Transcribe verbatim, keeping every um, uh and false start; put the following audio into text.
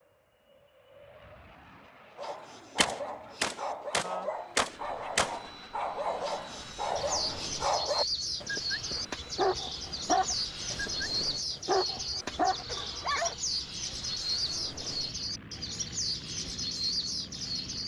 (no speech)